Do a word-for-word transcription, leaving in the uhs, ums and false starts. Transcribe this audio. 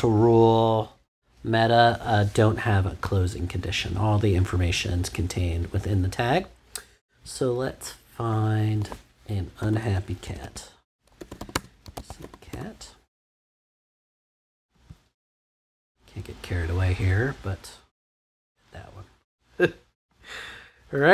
rule, meta uh, don't have a closing condition. All the information is contained within the tag. So let's find an unhappy cat. Cat. Can't get carried away here, but that one.